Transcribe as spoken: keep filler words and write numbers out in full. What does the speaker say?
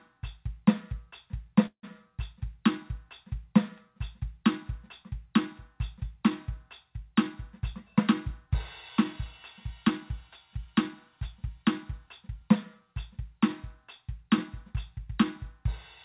(no speech)